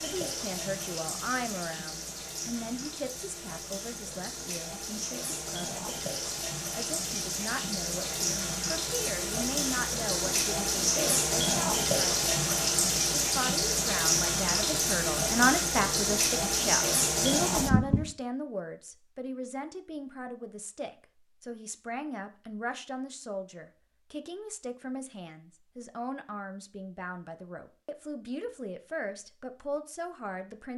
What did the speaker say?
Bees can't hurt you while I'm around. And then he tipped his cap over his left ear and shook his club off, as if he did not know what to do. For fear you may not know what Didn't is, or shall be right. His body was round like that of a turtle, and on his back was a stick shell. Zingle did not understand the words, but he resented being prodded with a stick, so he sprang up and rushed on the soldier, kicking the stick from his hands, his own arms being bound by the rope. It flew beautifully at first, but pulled so hard the prince